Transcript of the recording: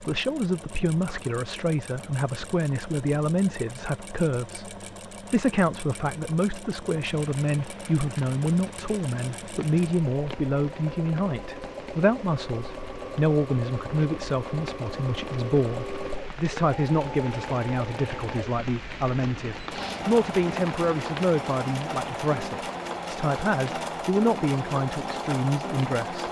The shoulders of the pure muscular are straighter and have a squareness where the alimentives have curves. This accounts for the fact that most of the square-shouldered men you have known were not tall men, but medium or below medium in height. Without muscles, no organism could move itself from the spot in which it was born. This type is not given to sliding out of difficulties like the alimentive, nor to being temporarily submerged by them like the thoracic. This type has, who will not be inclined to extremes in dress.